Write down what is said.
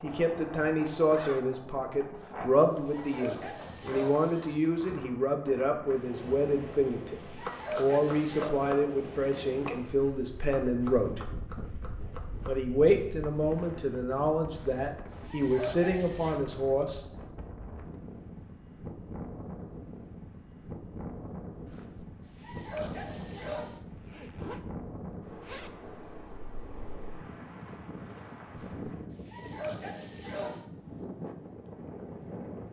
He kept a tiny saucer in his pocket, rubbed with the ink. When he wanted to use it, he rubbed it up with his wetted fingertip, or resupplied it with fresh ink and filled his pen and wrote. But he waked in a moment to the knowledge that he was sitting upon his horse,